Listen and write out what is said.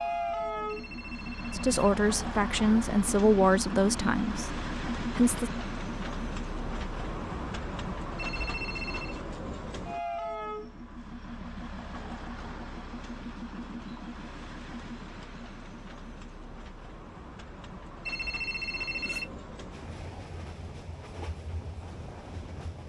Disorders, factions, and civil wars of those times. Hence the